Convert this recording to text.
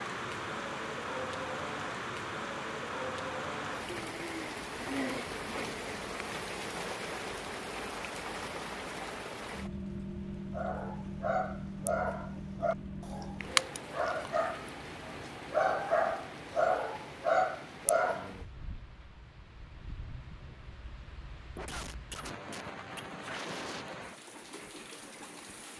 (no speech)